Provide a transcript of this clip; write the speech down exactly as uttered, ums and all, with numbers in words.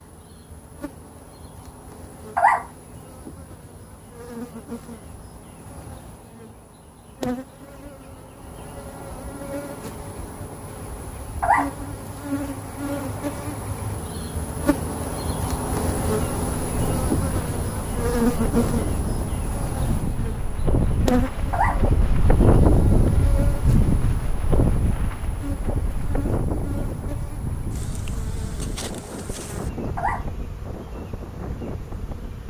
(no speech)